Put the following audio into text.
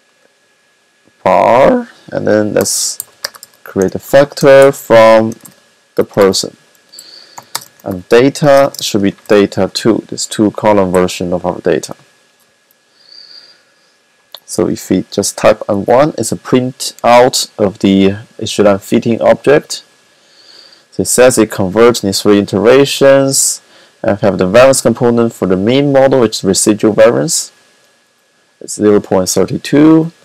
var, and then let's create a factor from the person. And data should be data2, this 2-column version of our data. So if we just type on1, it's a print out of the echelon fitting object. So it says it converts in 3 iterations, and we have the variance component for the mean model, which is residual variance. It's 0.32.